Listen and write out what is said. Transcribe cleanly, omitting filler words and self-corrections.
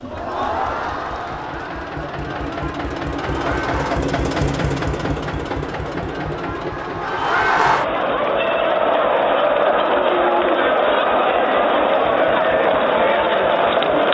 (no speech)